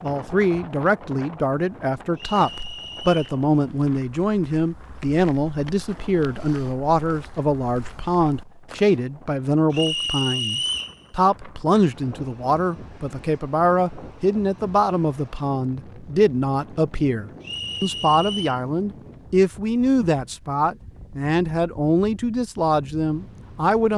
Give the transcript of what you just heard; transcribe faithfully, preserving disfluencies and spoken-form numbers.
All three directly darted after Top, but at the moment when they joined him, the animal had disappeared under the waters of a large pond, shaded by venerable pines. Top plunged into the water, but the capybara, hidden at the bottom of the pond, did not appear. The spot of the island, if we knew that spot, and had only to dislodge them, I would